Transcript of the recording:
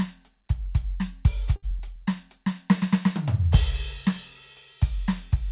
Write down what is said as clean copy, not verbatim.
(no speech)